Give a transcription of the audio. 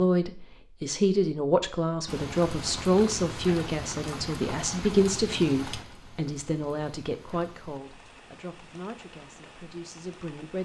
Fluid is heated in a watch glass with a drop of strong sulfuric acid until the acid begins to fume and is then allowed to get quite cold. A drop of nitric acid produces a brilliant red